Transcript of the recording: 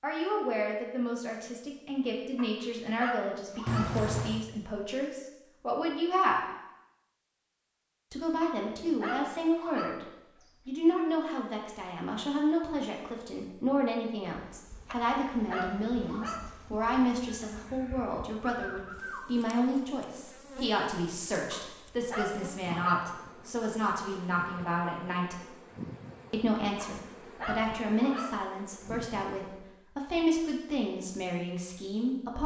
Are you aware that the most artistic and gifted natures in our villages become horse thieves and poachers? What would you have? To go by them, too, without saying a word. You do not know how vexed I am. I shall have no pleasure at Clifton, nor in anything else. Had I the command of millions, were I mistress of the whole world, your brother would be my only choice. He ought to be searched. This businessman ought, so as not to be knocking about at night. I made no answer, but after a minute's silence burst out with, "A famous good thing, this marrying scheme.